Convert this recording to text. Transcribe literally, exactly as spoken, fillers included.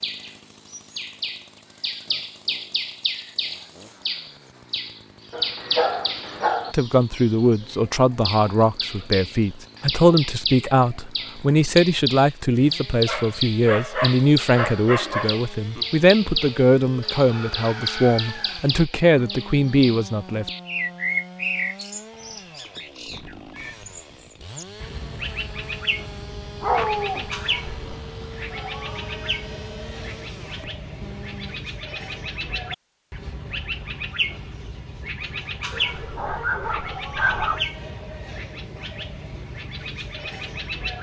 Have gone through the woods or trod the hard rocks with bare feet. I told him to speak out. When he said he should like to leave the place for a few years, and he knew Frank had a wish to go with him, we then put the gird on the comb that held the swarm, and took care that the queen bee was not left.